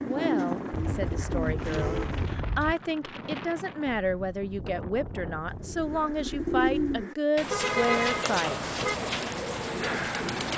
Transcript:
Well, said the Story Girl, I think it doesn't matter whether you get whipped or not, so long as you fight a good, square fight.